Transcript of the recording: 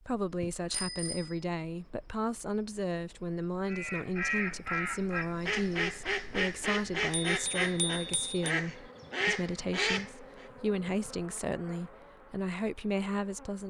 Probably such happen every day, but pass unobserved when the mind is not intent upon similar ideas or excited by any strong analogous feeling. As meditations, you and Hastings certainly, and I hope you may have as pleasant